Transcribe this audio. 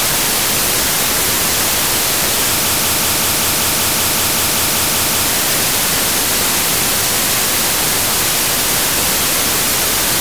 (no speech)